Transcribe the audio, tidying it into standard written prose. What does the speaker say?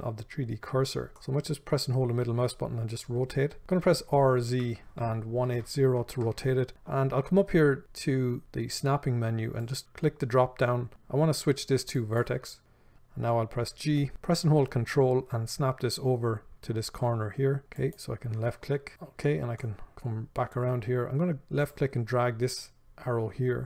of the 3D cursor. So I might just press and hold the middle mouse button and just rotate. I'm going to press RZ and 180 to rotate it. And I'll come up here to the snapping menu and just click the drop down. I want to switch this to vertex. And now I'll press G, press and hold Control and snap this over to this corner here. Okay, so I can left click. Okay, and I can come back around here. I'm going to left click and drag this arrow here